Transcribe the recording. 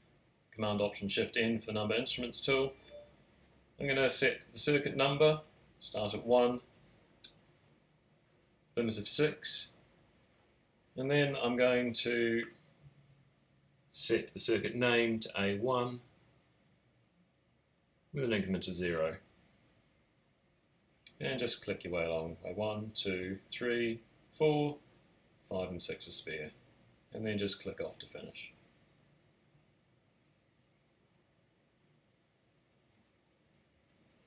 Command-Option-Shift-N for the Number Instruments tool. I'm going to set the circuit number, start at 1, limit of 6, and then I'm going to set the circuit name to A1 with an increment of 0. And just click your way along. 1, 2, 3, 4, 5 and 6 are spare. And then just click off to finish.